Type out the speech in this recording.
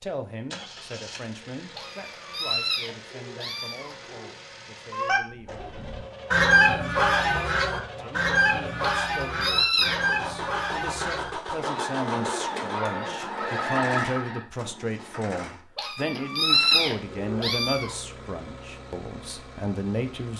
"Tell him," said a Frenchman, "that Christ will defend them from all cold if they will believe it." With a soft, pleasant-sounding scrunch, the car went over the prostrate form. Then it moved forward again with another scrunch, and the natives